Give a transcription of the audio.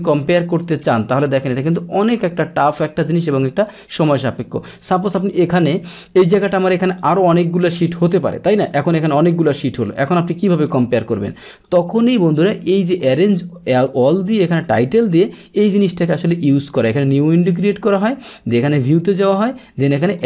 Compare করতে চান তাহলে দেখেন এটা কিন্তু অনেক একটা টাফ একটা জিনিস এবং একটা সময় সাপেক্ষ। সাপোজ আপনি এখানে এই জায়গাটা আমার এখানে আরও অনেকগুলো শিট হতে পারে, তাই না? এখন এখানে অনেকগুলো শিট হলো, এখন আপনি কিভাবে কম্পেয়ার করবেন? তখনই বন্ধুরা এই যে অ্যারেঞ্জ অল দিয়ে এখানে টাইটেল দিয়ে এই জিনিসটাকে আসলে ইউজ করা। এখানে নিউ উইন্ডো ক্রিয়েট করা হয়, দিয়ে এখানে ভিউতে যাওয়া হয়, দেন এখানে